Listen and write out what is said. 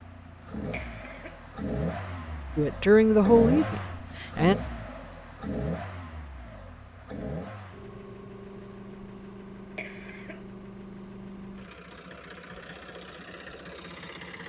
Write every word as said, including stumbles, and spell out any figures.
during the whole evening. And